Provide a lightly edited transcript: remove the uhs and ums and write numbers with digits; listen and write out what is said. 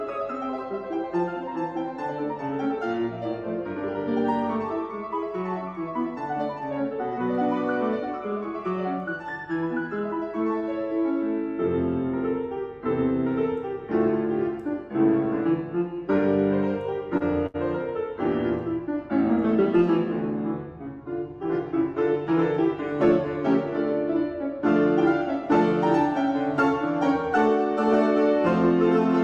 (no speech)